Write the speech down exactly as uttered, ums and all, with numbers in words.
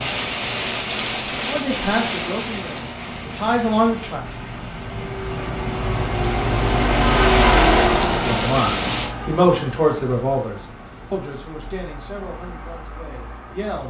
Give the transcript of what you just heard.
As they pass the broken rail, ties along the track. Emotion towards the revolvers. Soldiers who were standing several hundred yards away yelled